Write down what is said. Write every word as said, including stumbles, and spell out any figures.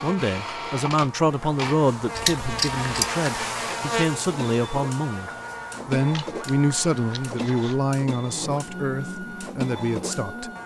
One day, as a man trod upon the road that Kib had given him to tread, he came suddenly upon Mung. Then we knew suddenly that we were lying on a soft earth and that we had stopped.